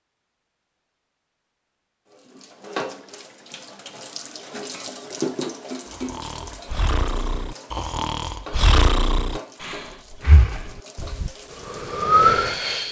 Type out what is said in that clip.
(no speech)